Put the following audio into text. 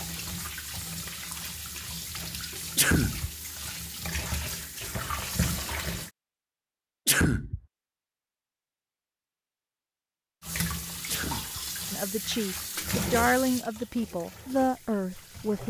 Of the chief, the darling of the people, the earth with